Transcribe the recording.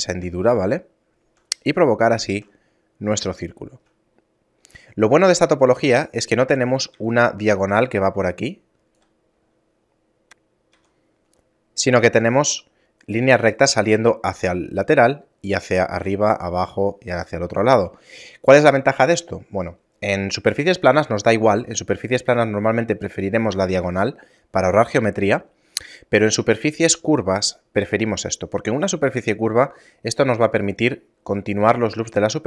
esa hendidura, ¿vale? Y provocar así nuestro círculo. Lo bueno de esta topología es que no tenemos una diagonal que va por aquí, sino que tenemos líneas rectas saliendo hacia el lateral y hacia arriba, abajo y hacia el otro lado. ¿Cuál es la ventaja de esto? Bueno, en superficies planas nos da igual. En superficies planas normalmente preferiremos la diagonal para ahorrar geometría, pero en superficies curvas preferimos esto, porque en una superficie curva esto nos va a permitir continuar los loops de la superficie